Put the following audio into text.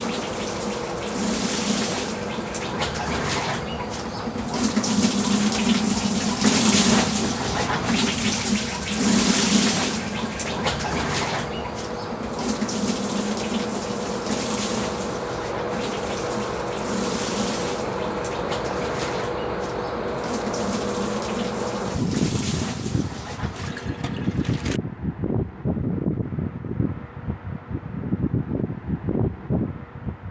(no speech)